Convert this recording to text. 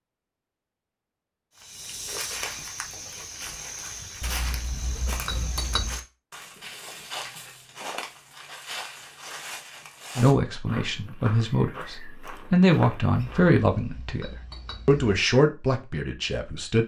No explanation of his motives, and they walked on very lovingly together. To a short, black-bearded chap who stood